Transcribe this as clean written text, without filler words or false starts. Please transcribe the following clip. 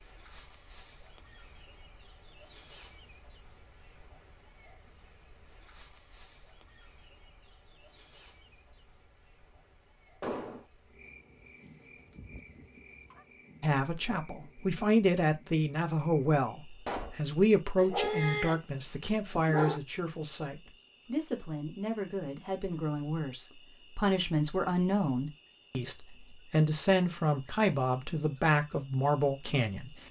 Have a chapel. We find it at the Navajo Well. As we approach in darkness, the campfire is a cheerful sight. Discipline, never good, had been growing worse. Punishments were unknown. East, and descend from Kaibab to the back of Marble Canyon.